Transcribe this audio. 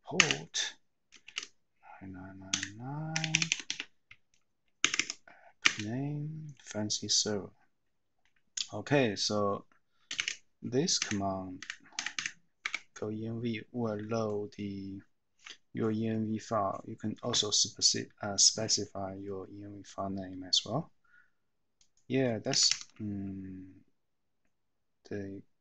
port 9999, app name, fancy server. Okay, so this command goenv will load your env file. You can also specify your env file name as well. Yeah, that's the